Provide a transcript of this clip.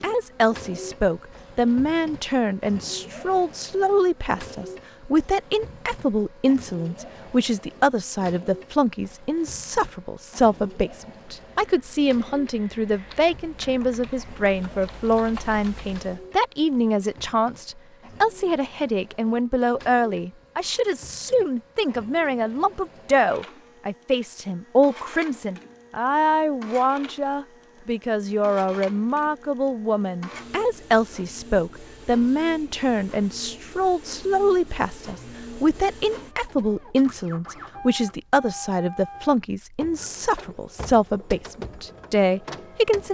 As Elsie spoke, the man turned and strolled slowly past us, with that ineffable insolence which is the other side of the flunkey's insufferable self-abasement. I could see him hunting through the vacant chambers of his brain for a Florentine painter. That evening, as it chanced, Elsie had a headache and went below early. "I should as soon think of marrying a lump of dough." I faced him, all crimson. "I want ya, because you're a remarkable woman." As Elsie spoke, the man turned and strolled slowly past us, with that ineffable insolence which is the other side of the flunkey's insufferable self-abasement. Day, Higginson